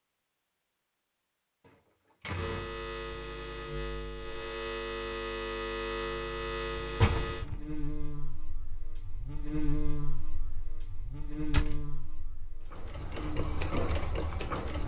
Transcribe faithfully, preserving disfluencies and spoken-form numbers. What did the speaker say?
(no speech)